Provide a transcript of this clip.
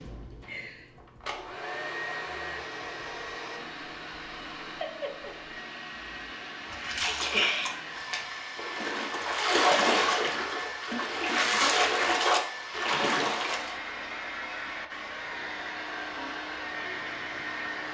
(no speech)